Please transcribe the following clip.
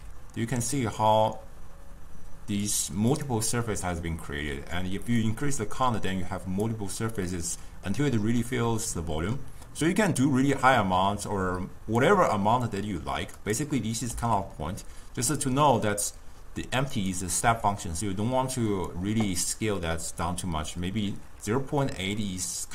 you can see how these multiple surfaces has been created. And if you increase the count, then you have multiple surfaces until it really fills the volume. So you can do really high amounts or whatever amount that you like. Basically, this is kind of the point, just to know that the empty is a step function, so you don't want to really scale that down too much. Maybe 0.8 is